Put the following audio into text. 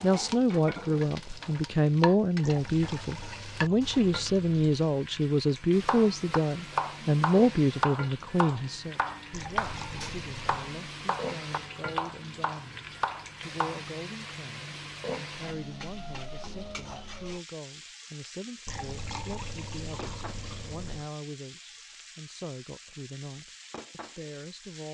Now Snow White grew up and became more and more beautiful, and when she was 7 years old she was as beautiful as the day, and more beautiful than the Queen herself. His wife was fitted by a lofty crown of gold and diamonds. She wore a golden crown and carried in one hand a sceptre of pure gold, and the 7th dwarf slept with the others, 1 hour with each, and so got through the night. The fairest of all